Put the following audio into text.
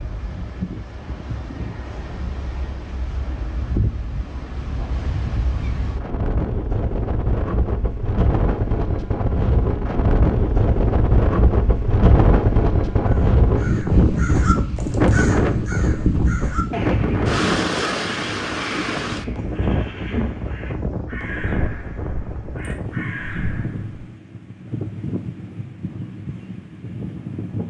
(no speech)